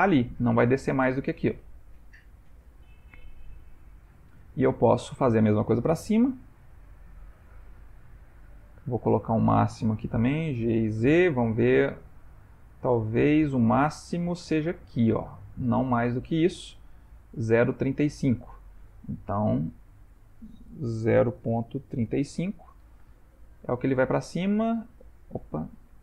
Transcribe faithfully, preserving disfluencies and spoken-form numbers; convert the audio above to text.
ali, não vai descer mais do que aquilo. E eu posso fazer a mesma coisa para cima. Vou colocar um máximo aqui também, G e Z, vamos ver, talvez o máximo seja aqui, ó, não mais do que isso, zero vírgula trinta e cinco. Então, zero vírgula trinta e cinco é o que ele vai para cima. Opa,